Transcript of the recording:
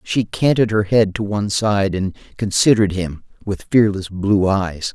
She canted her head to one side and considered him with fearless blue eyes.